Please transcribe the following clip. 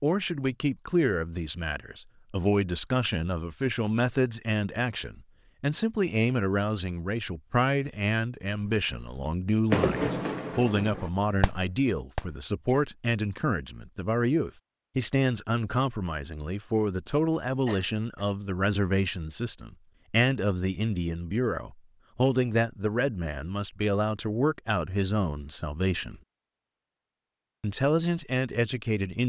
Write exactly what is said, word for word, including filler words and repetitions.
Or should we keep clear of these matters, avoid discussion of official methods and action, and simply aim at arousing racial pride and ambition along new lines, holding up a modern ideal for the support and encouragement of our youth? He stands uncompromisingly for the total abolition of the reservation system and of the Indian Bureau, holding that the red man must be allowed to work out his own salvation. Intelligent and educated Indians